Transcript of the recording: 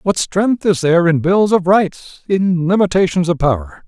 What strength is there in bills of rights, in limitations of power?